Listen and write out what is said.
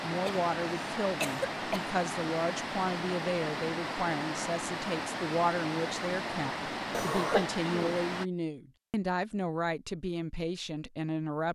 More water would kill them because the large quantity of air they require necessitates the water in which they are kept to be continually renewed. And I've no right to be impatient and interrupt